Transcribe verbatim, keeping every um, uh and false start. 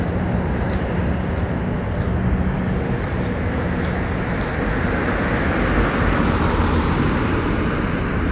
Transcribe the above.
(no speech)